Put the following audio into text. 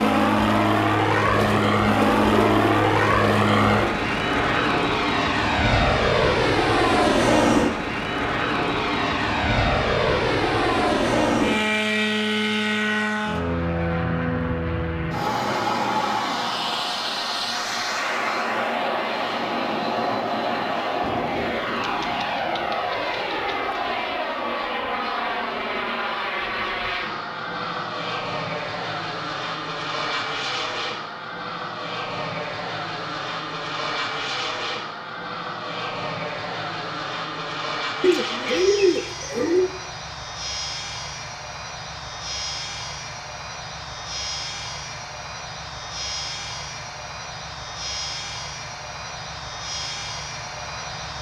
(no speech)